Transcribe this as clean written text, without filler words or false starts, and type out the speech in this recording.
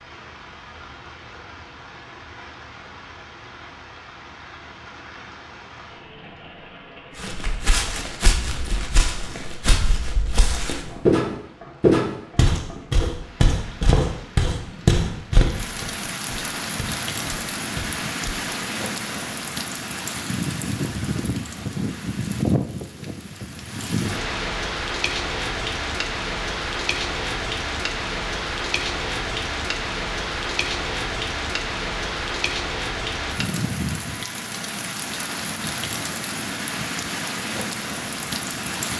(no speech)